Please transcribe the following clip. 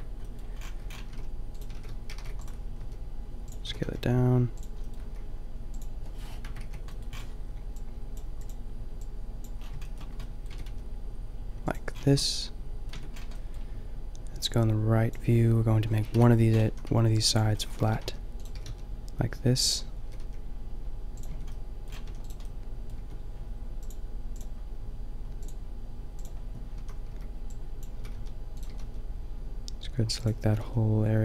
Scale it down. Like this. Let's go in the right view. We're going to make one of these sides flat. Like this. It's good to select that whole area.